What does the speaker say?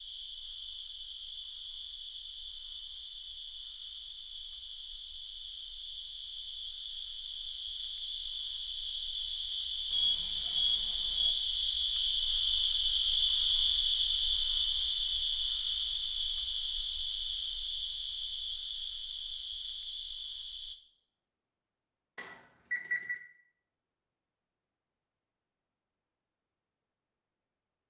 (no speech)